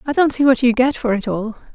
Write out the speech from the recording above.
I don't see what you get for it all.